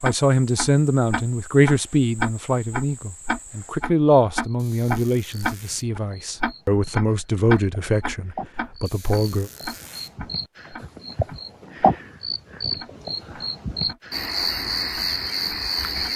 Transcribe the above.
I saw him descend the mountain with greater speed than the flight of an eagle, and quickly lost among the undulations of the sea of ice. With the most devoted affection, but the poor girl...